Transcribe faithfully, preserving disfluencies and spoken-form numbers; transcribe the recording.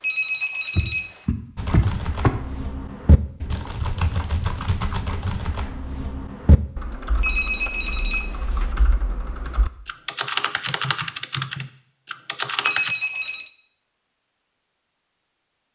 (no speech)